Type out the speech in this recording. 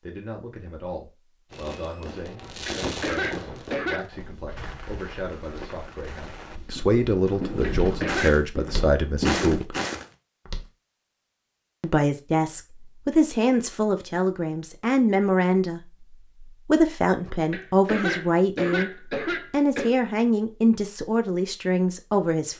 They did not look at him at all, while Don Jose, waxy complexion, overshadowed by the soft grey hat, swayed a little to the jolted carriage by the side of Mrs. Gould. By his desk, with his hands full of telegrams and memoranda, with a fountain pen over his right ear, and his hair hanging in disorderly strings over his